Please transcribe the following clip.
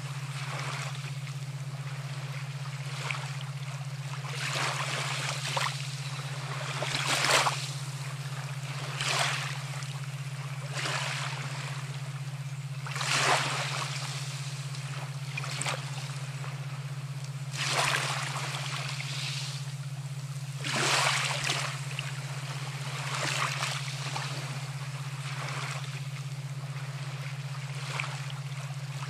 (no speech)